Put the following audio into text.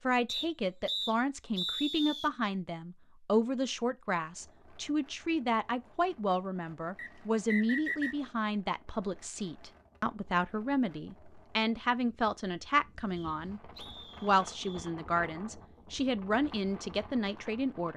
for I take it that Florence came creeping up behind them over the short grass to a tree that I quite well remember was immediately behind that public seat, not without her remedy, and having felt an attack coming on whilst she was in the gardens, she had run in to get the nitrate in order